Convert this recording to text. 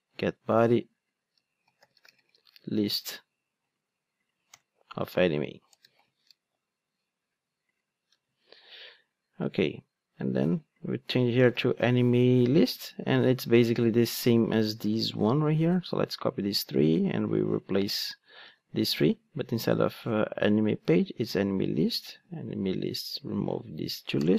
get body list of enemy. Okay, and then we change here to enemy list, and it's basically the same as this one right here. So let's copy these 3 and we replace these 3, but instead of enemy page it's enemy list. Enemy list, remove these 2 lists.